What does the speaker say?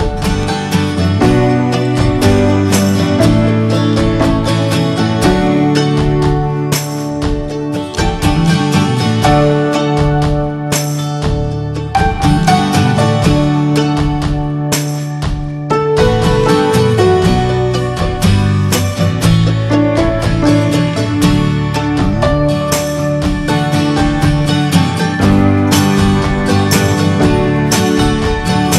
(no speech)